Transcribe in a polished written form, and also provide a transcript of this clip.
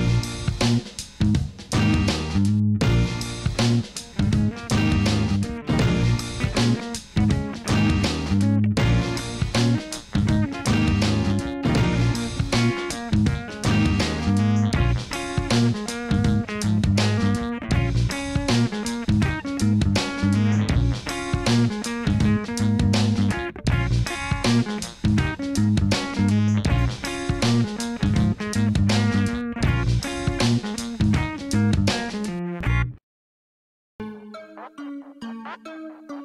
(no speech)